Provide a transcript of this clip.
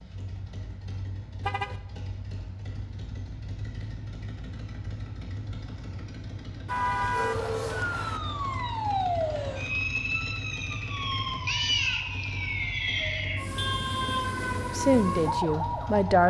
Soon, did you, my darling?